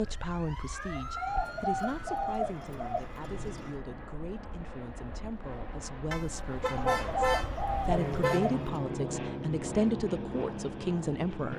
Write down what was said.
Such power and prestige, it is not surprising to learn that abbesses wielded great influence in temporal as well as spiritual matters, that it pervaded politics and extended to the courts of kings and emperors.